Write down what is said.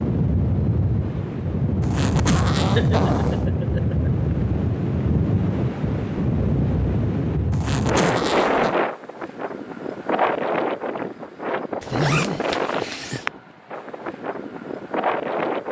(no speech)